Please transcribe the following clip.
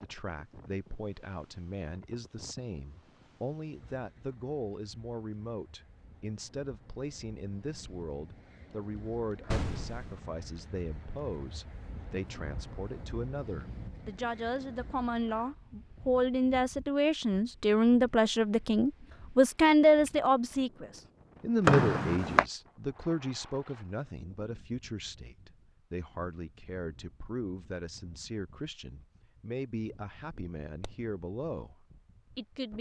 The track they point out to man is the same, only that the goal is more remote. Instead of placing in this world the reward of the sacrifices they impose, they transport it to another. The judges with the common law, hold in their situations during the pleasure of the king, was scandalously obsequious. In the Middle Ages, the clergy spoke of nothing but a future state. They hardly cared to prove that a sincere Christian may be a happy man here below. It could be